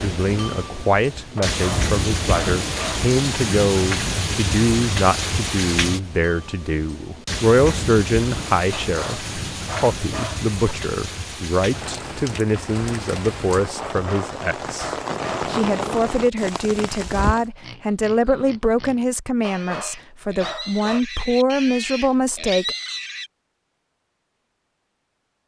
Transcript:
Leaving a quiet message from his rider, came to go, to do, not to do, there to do. Royal Sturgeon High Sheriff, Coffee the Butcher, right to venison of the forest from his ex. She had forfeited her duty to God and deliberately broken his commandments for the one poor, miserable mistake